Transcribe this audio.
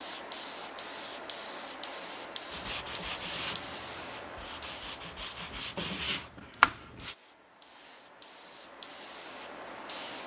(no speech)